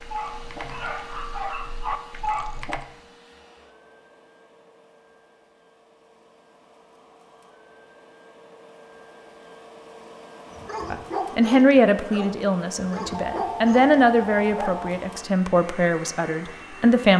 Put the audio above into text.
And Henrietta pleaded illness and went to bed. And then another very appropriate extempore prayer was uttered, and the family